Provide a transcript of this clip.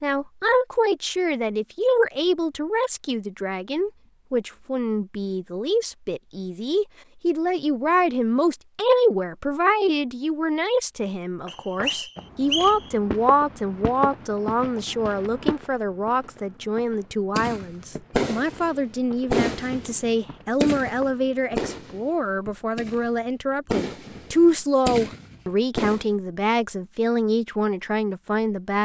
Now, I'm quite sure that if you were able to rescue the dragon, which wouldn't be the least bit easy, he'd let you ride him most anywhere, provided you were nice to him, of course." He walked and walked and walked along the shore looking for the rocks that joined the two islands. My father didn't even have time to say Elmer Elevator Explorer before the gorilla interrupted. "Too slow," recounting the bags and filling each one and trying to find the bag